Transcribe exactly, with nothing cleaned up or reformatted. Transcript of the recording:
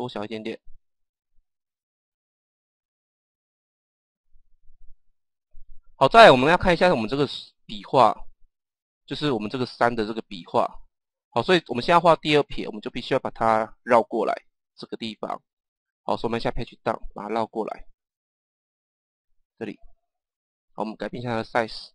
缩小一点点。好，再来我们要看一下我们这个笔画，就是我们这个三的这个笔画。好，所以我们现在画第二撇，我们就必须要把它绕过来这个地方。好，所以我们现在 page down 把它绕过来，这里。好，我们改变一下它的 size。